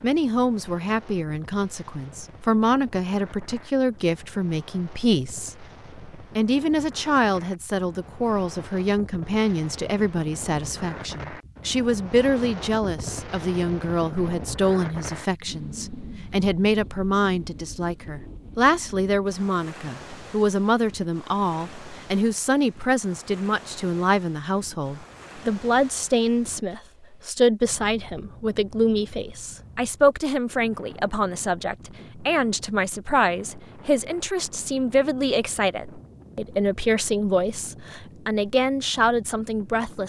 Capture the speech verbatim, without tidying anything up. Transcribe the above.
Many homes were happier in consequence, for Monica had a particular gift for making peace, and even as a child had settled the quarrels of her young companions to everybody's satisfaction. She was bitterly jealous of the young girl who had stolen his affections, and had made up her mind to dislike her. Lastly, there was Monica, who was a mother to them all, and whose sunny presence did much to enliven the household. The blood-stained Smith stood beside him with a gloomy face. I spoke to him frankly upon the subject, and, to my surprise, his interest seemed vividly excited. In a piercing voice, and again shouted something breathless